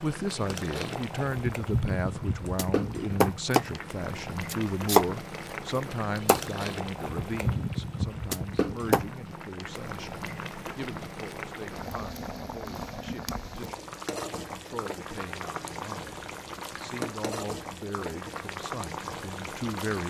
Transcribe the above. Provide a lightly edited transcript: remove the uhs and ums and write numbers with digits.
With this idea, he turned into the path which wound in an eccentric fashion through the moor, sometimes diving into ravines, sometimes emerging into clear sunshine, giving the full state of mind and holding ship position to control the pain of the mind. It seemed almost buried from sight between two very